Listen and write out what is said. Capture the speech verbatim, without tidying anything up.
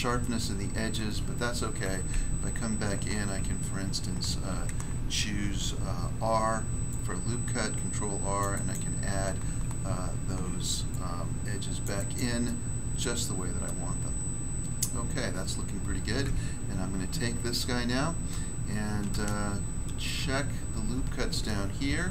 sharpness of the edges, but that's okay. If I come back in, I can, for instance, uh, choose uh, R for loop cut, Control R, and I can add uh, those um, edges back in just the way that I want them. Okay, that's looking pretty good. And I'm going to take this guy now and uh, check the loop cuts down here.